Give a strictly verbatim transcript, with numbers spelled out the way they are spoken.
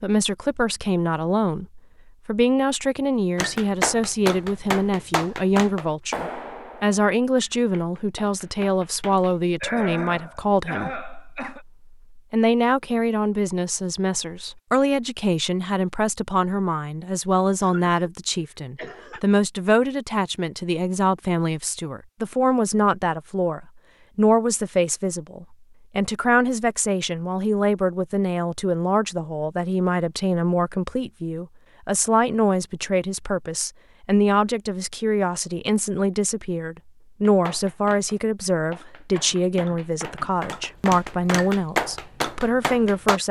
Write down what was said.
But Mister Clippurse came not alone, for being now stricken in years, he had associated with him a nephew, a younger vulture, as our English Juvenal, who tells the tale of Swallow the Attorney, might have called him. And they now carried on business as messers. Early education had impressed upon her mind, as well as on that of the chieftain, the most devoted attachment to the exiled family of Stuart. The form was not that of Flora, nor was the face visible. And to crown his vexation, while he labored with the nail to enlarge the hole that he might obtain a more complete view, a slight noise betrayed his purpose, and the object of his curiosity instantly disappeared, nor, so far as he could observe, did she again revisit the cottage, marked by no one else, put her finger first